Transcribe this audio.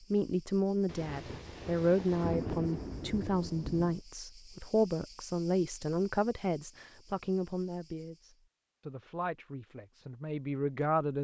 Meetly to mourn the dead, there rode nigh upon 2,000 knights, with hauberks unlaced and uncovered heads, plucking upon their beards. To the flight reflex, and may be regarded